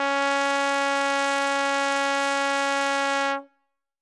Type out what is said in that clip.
(no speech)